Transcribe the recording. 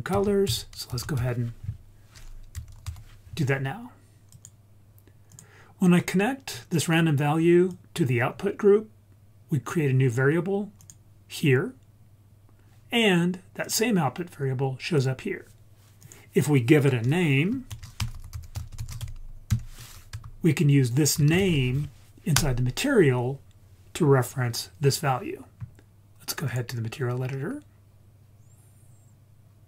colors. So let's go ahead and do that now. When I connect this random value to the output group, we create a new variable here, and that same output variable shows up here. If we give it a name, we can use this name inside the material to reference this value. Let's go ahead to the material editor.